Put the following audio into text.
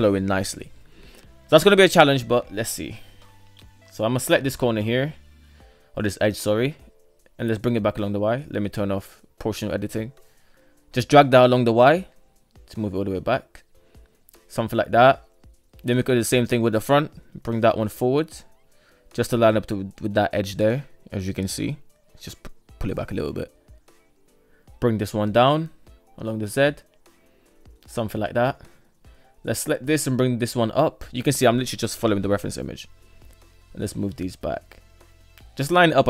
in nicely. So that's going to be a challenge, but let's see. So I'm going to select this corner here, or this edge, sorry, and let's bring it back along the Y. Let me turn off portion editing. Just drag that along the Y to move it all the way back, something like that. Then we could do the same thing with the front, bring that one forward just to line up with that edge there. As you can see, just pull it back a little bit, bring this one down along the Z, something like that. Let's select this and bring this one up. You can see I'm literally just following the reference image. And let's move these back, just line it up